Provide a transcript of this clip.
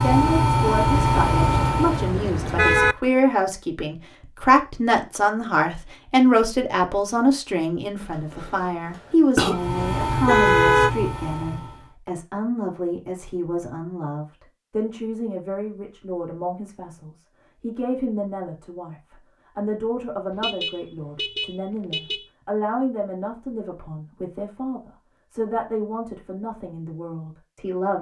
Standing at the door of his cottage, much amused by his queer housekeeping, cracked nuts on the hearth, and roasted apples on a string in front of the fire. He was only a common little street gamin, as unlovely as he was unloved. Then, choosing a very rich lord among his vassals, he gave him Nennella to wife, and the daughter of another great lord to Nennilla, allowing them enough to live upon with their father, so that they wanted for nothing in the world. He loved